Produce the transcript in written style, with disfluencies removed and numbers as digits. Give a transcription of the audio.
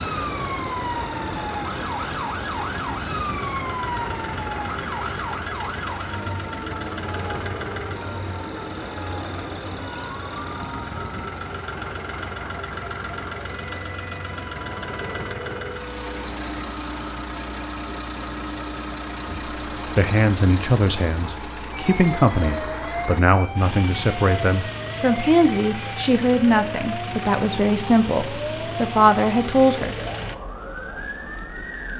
their hands in each other's hands, keeping company, but now with nothing to separate them. From Pansy, she heard nothing, but that was very simple. Her father had told her.